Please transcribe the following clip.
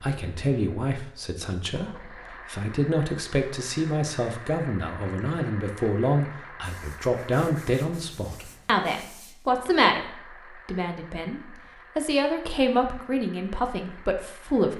"I can tell you, wife," said Sancho, "if I did not expect to see myself governor of an island before long, I would drop down dead on the spot." "Now then, what's the matter?" demanded Ben, as the other came up grinning and puffing, but full of